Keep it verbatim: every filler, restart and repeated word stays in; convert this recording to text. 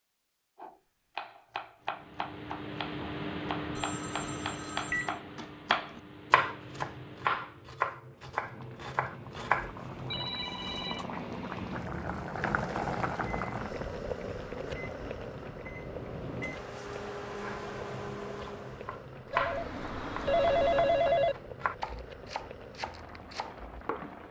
(no speech)